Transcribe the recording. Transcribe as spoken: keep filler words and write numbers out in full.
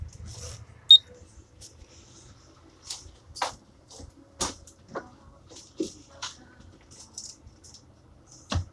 (no speech)